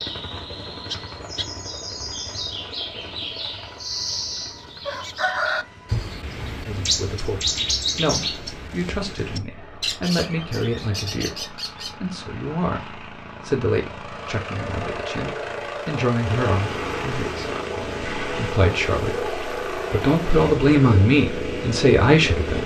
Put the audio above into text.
With a force. No, you trusted in me, and let me carry it like a deer. And so you are, said the lady, chucking her under the chin, and drawing her arm with his. Replied Charlotte, but don't put all the blame on me, and say I should have done it.